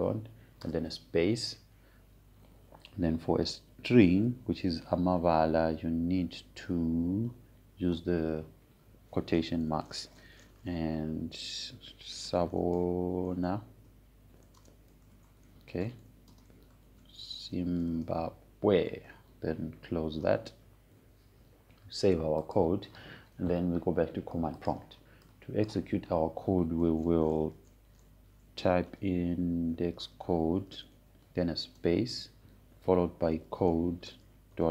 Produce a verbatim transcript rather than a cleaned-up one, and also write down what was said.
and then a space. And then for a string, which is Amavala, you need to use the quotation marks. And Savona, okay, Zimbabwe, then close that, save our code, and then we go back to command prompt. To execute our code, we will type index code, then a space, followed by code dot